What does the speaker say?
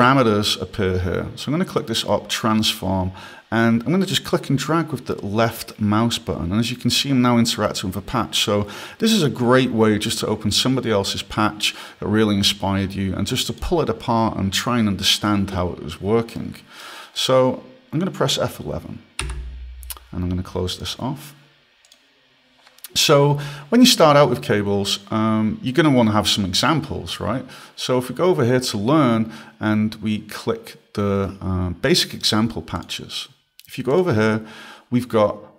parameters appear here. So I'm going to click this op transform, and I'm going to just click and drag with the left mouse button. And as you can see, I'm now interacting with a patch. So this is a great way just to open somebody else's patch that really inspired you and just to pull it apart and try and understand how it was working. So I'm going to press F11 and I'm going to close this off. So when you start out with cables, you're going to want to have some examples, right? So if we go over here to learn and we click the basic example patches, if you go over here, we've got